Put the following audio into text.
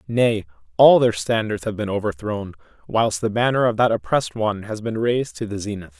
Nay, all their standards have been overthrown, whilst the banner of that oppressed one has been raised to the zenith.